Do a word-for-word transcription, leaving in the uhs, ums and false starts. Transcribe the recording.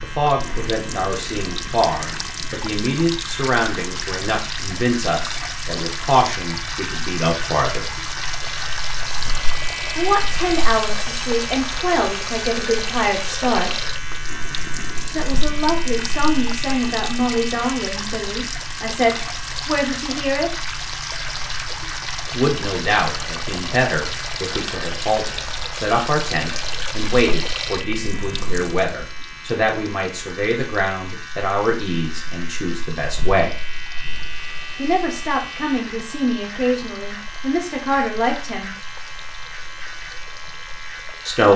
The fog prevented our seeing far, but the immediate surroundings were enough to convince us that with caution we could be no farther. I want ten hours to sleep and twelve if I get a good tired start. That was a lovely song you sang about Molly Darling, Billy. I said, where did you hear it? Would no doubt have been better if we could have halted, set up our tent, and waited for decently clear weather, so that we might survey the ground at our ease and choose the best way. He never stopped coming to see me occasionally, and Mister Carter liked him. Snow